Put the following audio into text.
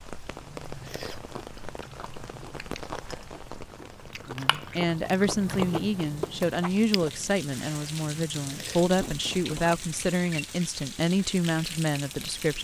And, ever since leaving Egan, showed unusual excitement and was more vigilant. Hold up and shoot without considering an instant any 2 mounted men of the description